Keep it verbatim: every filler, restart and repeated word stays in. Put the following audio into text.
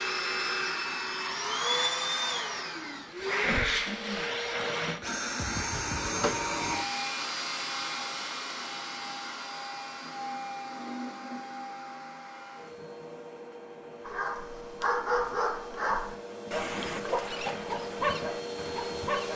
(no speech)